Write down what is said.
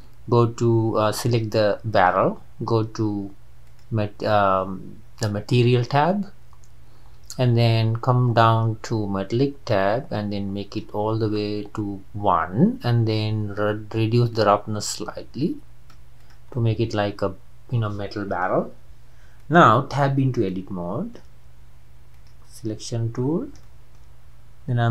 go to select the barrel, go to the material tab, and then come down to metallic tab and then make it all the way to 1, and then reduce the roughness slightly to make it like a metal barrel. Now tab into edit mode, selection tool, then I'm